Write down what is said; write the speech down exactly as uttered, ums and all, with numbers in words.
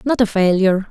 not a failure.